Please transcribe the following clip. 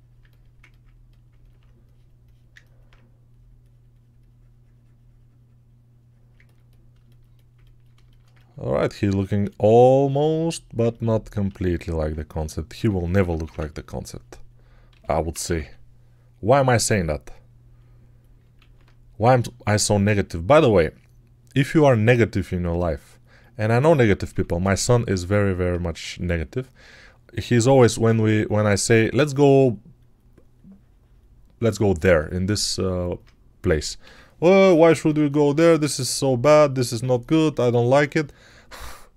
Alright, he's looking almost, but not completely like the concept. He will never look like the concept, I would say. Why am I saying that? Why am I so negative? By the way, if you are negative in your life, and I know negative people, my son is very, very much negative. He's always, when I say, let's go there, in this place. Oh, why should we go there? This is so bad, this is not good, I don't like it.